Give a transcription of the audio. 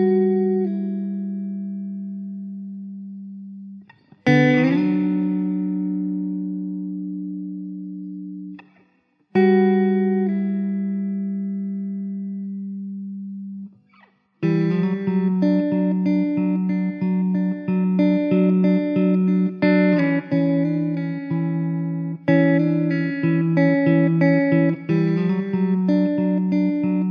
(no speech)